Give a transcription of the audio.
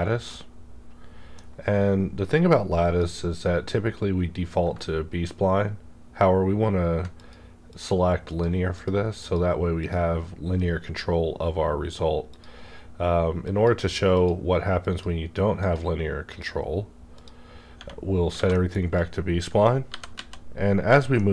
lattice. And the thing about lattice is that typically we default to B-spline. However, we want to select linear for this, so that way we have linear control of our result. In order to show what happens when you don't have linear control, we'll set everything back to B-spline, and as we move